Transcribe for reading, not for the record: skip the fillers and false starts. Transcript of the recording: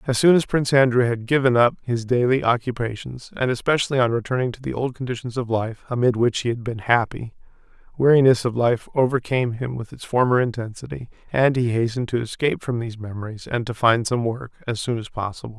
As soon as Prince Andrew had given up his daily occupations, and especially on returning to the old conditions of life amid which he had been happy, weariness of life overcame him with its former intensity, and he hastened to escape from these memories and to find some work as soon as possible.